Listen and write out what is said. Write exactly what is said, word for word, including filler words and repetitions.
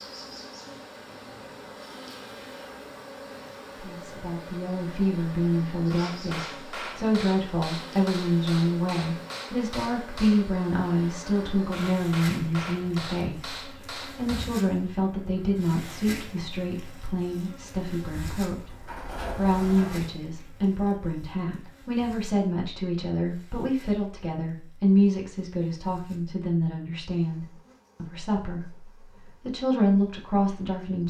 About the yellow fever being in Philadelphia. So dreadful, everyone's running away. His dark, beady brown eyes still twinkled merrily in his lean face, and the children felt that they did not suit the straight, plain, stuffy brown coat, brown knee breeches, and broad-brimmed hat. We never said much to each other, but we fiddled together, and music's as good as talking to them that understand. For supper, the children looked across the darkening